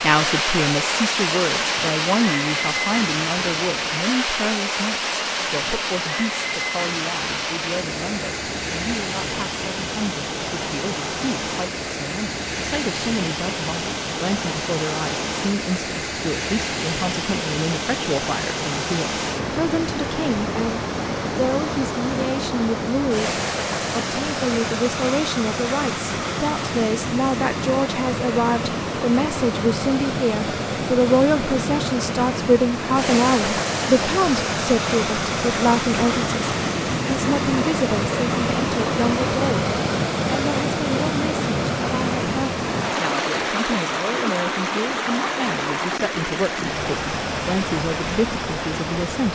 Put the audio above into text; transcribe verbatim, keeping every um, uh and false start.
Now should Priamus cease your words, for I warn you you shall find in yonder wood many perilous knights. They'll put forth beasts to call you on, they dare the younger, and you will not pass seven hundred, which be over two quite the same. The sight of so many dark bodies glancing before their eyes at the same instant grew at least and consequently an ineffectual fire from the field. Tell them to the king, and, though his mediation with Louis obtained for you the restoration of the rights, doubtless, now that George has arrived, the message will soon be here, for the royal procession starts within half an hour. The Count, said Gilbert, with laughing emphasis, has not been visible since he entered yonder gate, and there has been no message that I have heard. Now, if you're accompanied by royal Americans here, in what manner would you set them to work these days? Glances over the difficulties of the ascent